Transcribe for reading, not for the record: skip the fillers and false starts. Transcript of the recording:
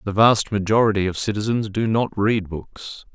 The vast majority of citizens do not read books.